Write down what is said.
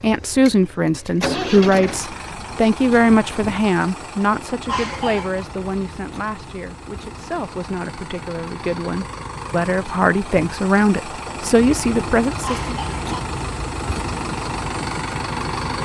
Aunt Susan, for instance, who writes, "Thank you very much for the ham. Not such a good flavor as the one you sent last year, which itself was not a particularly good one." Letter of hearty thanks around it. So you see, the present system